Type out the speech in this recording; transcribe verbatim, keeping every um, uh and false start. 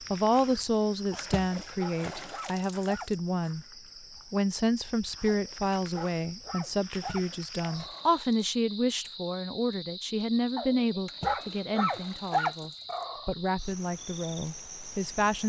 Of all the souls that stand create, I have elected one, when sense from spirit files away, and subterfuge is done. Often as she had wished for and ordered it, she had never been able to get anything tolerable. But rapid like the roe, his fashion